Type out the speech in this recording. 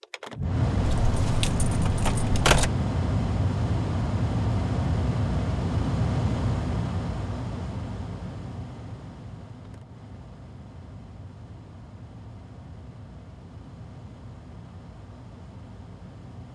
(no speech)